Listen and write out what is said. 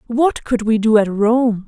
What could we do at Rome?